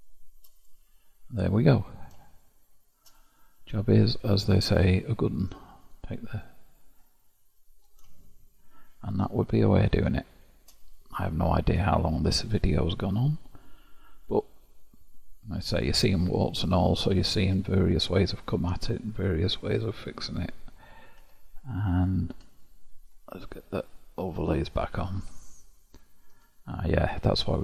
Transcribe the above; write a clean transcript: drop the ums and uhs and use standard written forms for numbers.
There we go. Job is, as they say, a good one. Take the... And that would be a way of doing it. I have no idea how long this video has gone on, but I say you're seeing warts and all, so you're seeing various ways of come at it and various ways of fixing it. And let's get the overlays back on. Yeah, that's why